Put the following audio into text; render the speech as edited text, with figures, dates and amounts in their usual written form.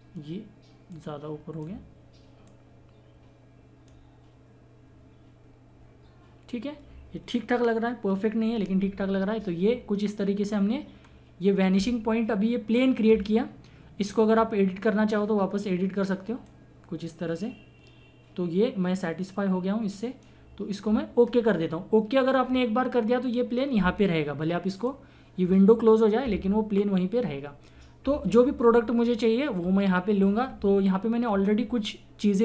ये ज़्यादा ऊपर हो गया, ठीक है। ये ठीक ठाक लग रहा है, परफेक्ट नहीं है लेकिन ठीक ठाक लग रहा है। तो ये कुछ इस तरीके से हमने ये वैनिशिंग पॉइंट अभी ये प्लेन क्रिएट किया। इसको अगर आप एडिट करना चाहो तो वापस एडिट कर सकते हो कुछ इस तरह से। तो ये मैं सेटिस्फाई हो गया हूँ इससे, तो इसको मैं ओके कर देता हूँ। ओके अगर आपने एक बार कर दिया तो ये प्लेन यहाँ पे रहेगा, भले आप इसको ये विंडो क्लोज हो जाए लेकिन वो प्लेन वहीं पे रहेगा। तो जो भी प्रोडक्ट मुझे चाहिए वो मैं यहाँ पे लूँगा। तो यहाँ पे मैंने ऑलरेडी कुछ चीज़ें